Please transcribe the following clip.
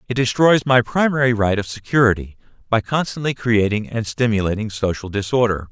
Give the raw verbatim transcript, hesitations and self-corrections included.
It destroys my primary right of security by constantly creating and stimulating social disorder.